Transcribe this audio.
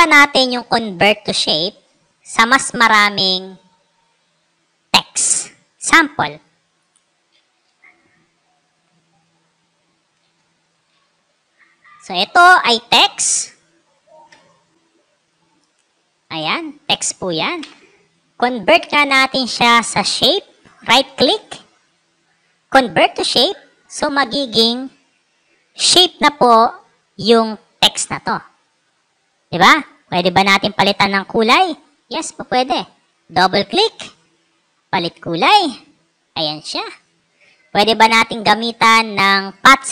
natin yung convert to shape sa mas maraming text. Sample. So, ito ay text. Ayan, text po yan. Convert nga natin siya sa shape. Right-click. Convert to shape. So, magiging shape na po yung text na to. Diba? Pwede ba natin palitan ng kulay? Yes po, pwede. Double-click. Palit kulay. Ayan siya. Pwede ba natin gamitan ng path